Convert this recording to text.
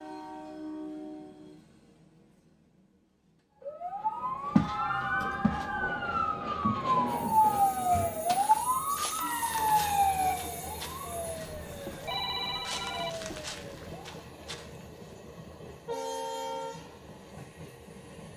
(no speech)